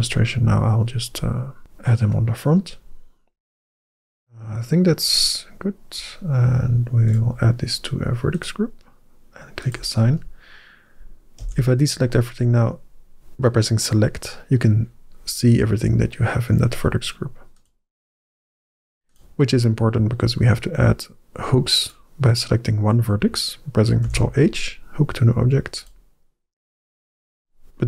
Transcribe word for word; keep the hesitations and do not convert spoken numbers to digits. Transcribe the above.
illustration now, I'll just uh, add them on the front. Uh, I think that's good. And we will add this to a vertex group and click assign. If I deselect everything now by pressing select, you can see everything that you have in that vertex group, which is important because we have to add hooks by selecting one vertex, pressing control H, hook to new object.